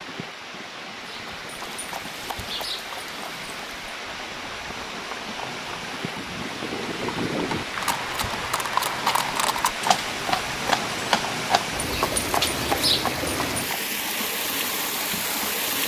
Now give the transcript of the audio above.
(no speech)